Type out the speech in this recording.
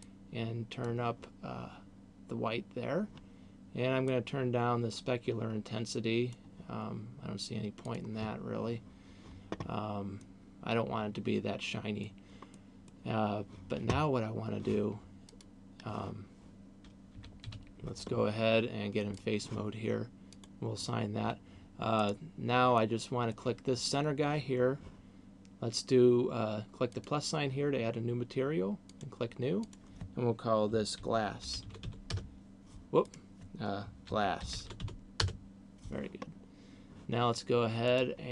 and turn up the white there. And I'm going to turn down the specular intensity. I don't see any point in that really. I don't want it to be that shiny. But now what I want to do, let's go ahead and get in face mode here. We'll assign that. Now I just want to click this center guy here. Let's do click the plus sign here to add a new material and click new, and we'll call this glass. Glass. Very good. Now let's go ahead